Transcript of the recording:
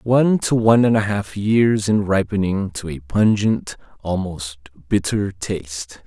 1 to 1.5 years in ripening to a pungent, almost bitter taste.